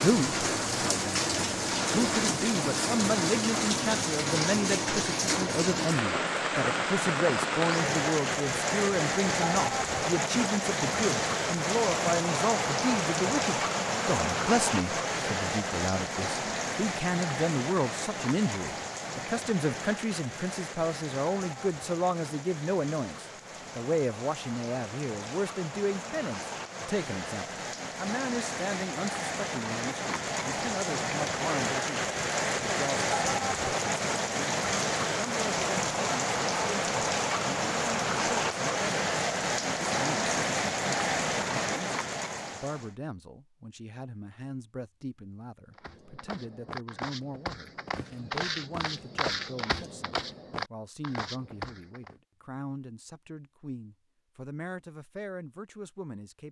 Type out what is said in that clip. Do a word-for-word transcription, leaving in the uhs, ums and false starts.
Who? Who could it be but some malignant enchanter of the many that persecute the earth of envy, that accursed race born into the world to obscure and bring to naught the achievements of the good, and glorify and exalt the deeds of the wicked? God bless me, said the Duke aloud at this. Who can have done the world such an injury? The customs of countries and princes' palaces are only good so long as they give no annoyance. The way of washing they have here is worse than doing penance. Take an example. A man is standing unsuspectingly in the street, and ten others come up armed with him. He draws a Barber damsel, when she had him a hand's breadth deep in lather, pretended that there was no more water, and bade the one with the jug go and fetch some, while Signor Don Quixote waited, crowned and sceptred queen, for the merit of a fair and virtuous woman is capable